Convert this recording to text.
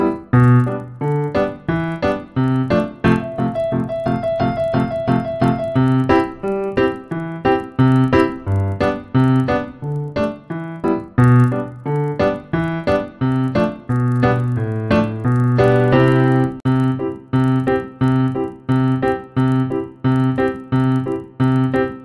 (no speech)